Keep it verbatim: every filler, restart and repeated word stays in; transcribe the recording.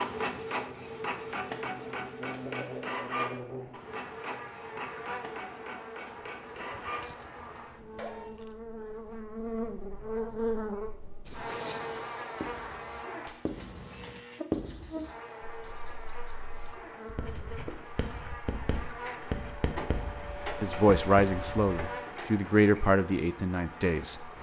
His voice rising slowly through the greater part of the eighth and ninth days,